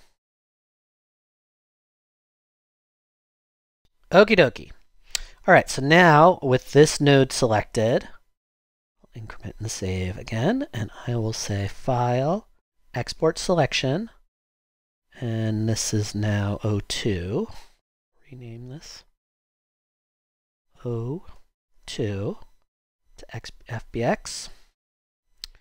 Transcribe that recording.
Okie dokie. All right, so now with this node selected, I'll increment and save again, and I will say File, Export Selection, and this is now O2. Rename this O2 to FBX.